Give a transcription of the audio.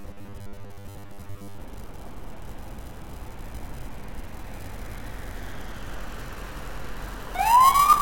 (no speech)